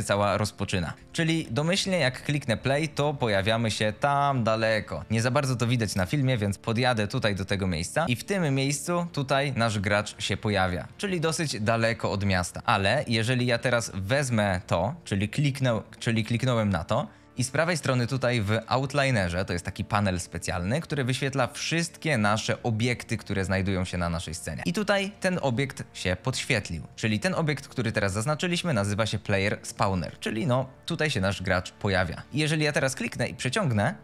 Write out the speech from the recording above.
cała rozpoczyna. Czyli domyślnie jak kliknę play, to pojawiamy się tam daleko. Nie za bardzo to widać na filmie, więc podjadę tutaj do tego miejsca i w tym miejscu tutaj nasz gracz się pojawia, czyli dosyć daleko od miasta. Ale jeżeli ja teraz wezmę to, czyli kliknąłem na to, i z prawej strony tutaj w Outlinerze, to jest taki panel specjalny, który wyświetla wszystkie nasze obiekty, które znajdują się na naszej scenie. I tutaj ten obiekt się podświetlił, czyli ten obiekt, który teraz zaznaczyliśmy, nazywa się Player Spawner, czyli no tutaj się nasz gracz pojawia. I jeżeli ja teraz kliknę i przeciągnę,